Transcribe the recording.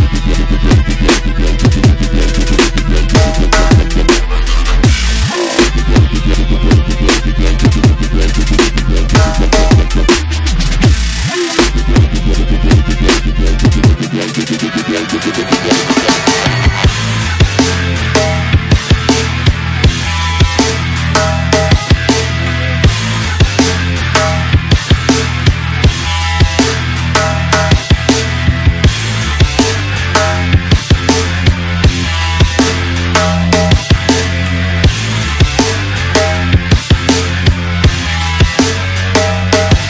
(no speech)